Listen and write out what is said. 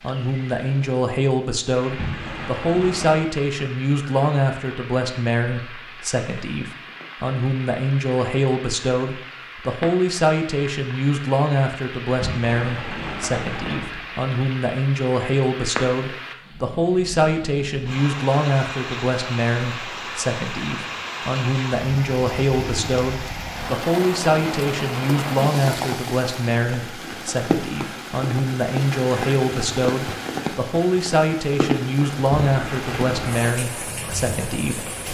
on whom the angel hail bestowed, the holy salutation used long after to blessed Mary, second Eve, on whom the angel hail bestowed, the holy salutation used long after to blessed Mary, second Eve, on whom the angel hail bestowed, the holy salutation used long after to blessed Mary, second Eve, on whom the angel hail bestowed, the holy salutation used long after to blessed Mary, second Eve, on whom the angel hail bestowed, the holy salutation used long after to blessed Mary, second Eve,